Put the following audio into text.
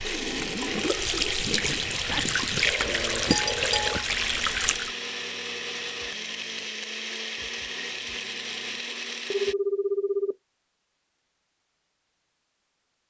(no speech)